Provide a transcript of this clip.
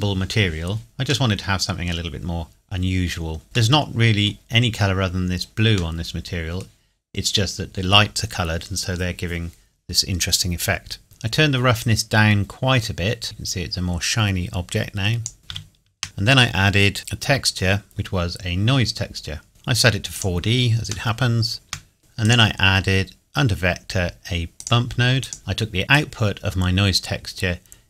material. I just wanted to have something a little bit more unusual. There's not really any colour other than this blue on this material. It's just that the lights are coloured, and so they're giving this interesting effect. I turned the roughness down quite a bit. You can see it's a more shiny object now. And then I added a texture, which was a noise texture. I set it to 4D as it happens. And then I added under vector a bump node. I took the output of my noise texture